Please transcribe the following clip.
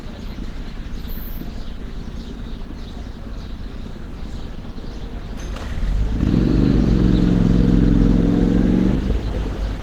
(no speech)